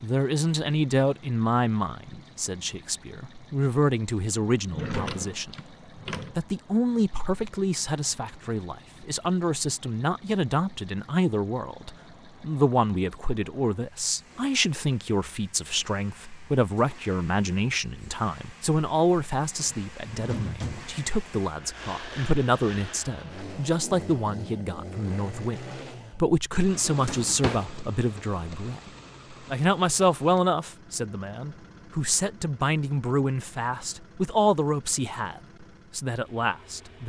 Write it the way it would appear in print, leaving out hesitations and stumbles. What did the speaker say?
"There isn't any doubt in my mind," said Shakespeare, reverting to his original proposition, "that the only perfectly satisfactory life is under a system not yet adopted in either world, the one we have quitted or this. I should think your feats of strength would have wrecked your imagination in time. So when all were fast asleep at dead of night, he took the lad's clock and put another in its stead, just like the one he had got from the north wind, but which couldn't so much as serve up a bit of dry bread." "I can help myself well enough," said the man, who set to binding Bruin fast with all the ropes he had, so that at last